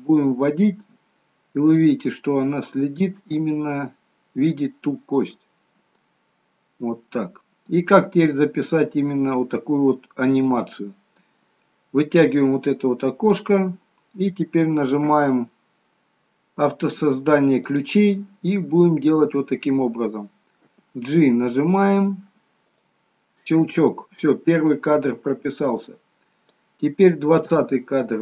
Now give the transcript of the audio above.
будем вводить, и вы видите, что она следит, именно видит ту кость. Вот так. И как теперь записать именно вот такую вот анимацию. Вытягиваем вот это вот окошко. И теперь нажимаем автосоздание ключей. И будем делать вот таким образом. G нажимаем. Щелчок. Все, первый кадр прописался. Теперь 20-й кадр.